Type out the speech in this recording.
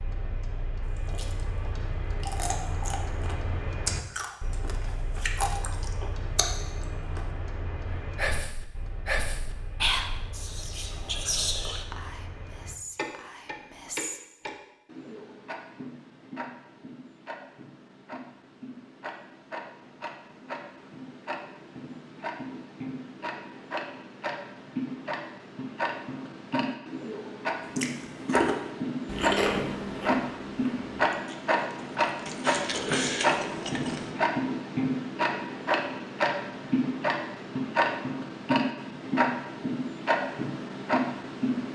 (no speech)